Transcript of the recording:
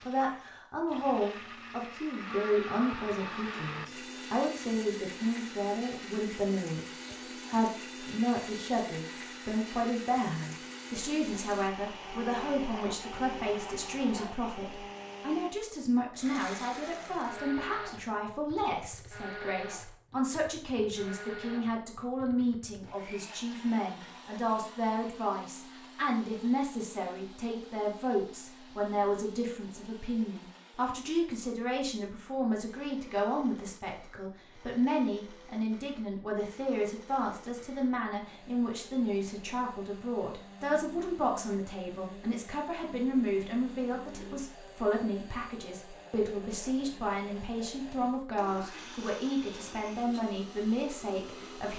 That, on the whole, of two very unpleasant creatures, I would say the king's daughter would have been the worst, had not the shepherds been quite as bad. The students, however, were the hope on which the club based its dreams of profit. "I know just as much now as I did at first, and perhaps a trifle less," said Grace. On such occasions the king had to call a meeting of his chief men and ask their advice, and, if necessary, take their votes when there was a difference of opinion. After due consideration the performers agreed to go on with the spectacle, but many and indignant were the theories advanced as to the manner in which the news had travelled abroad. There was a wooden box on the table, and its cover had been removed and revealed that it was full of neat packages. It was besieged by an impatient throng of girls who were eager to spend their money for the mere sake of